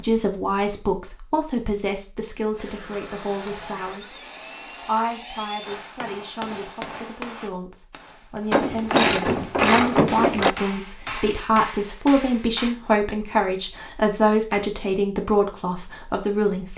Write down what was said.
Judges of wise books also possessed the skill to decorate the hall with flowers. Eyes tired with study shone with hospitable warmth on the assembly room, and under the white muslins beat hearts as full of ambition, hope, and courage as those agitating the broadcloth of the ruling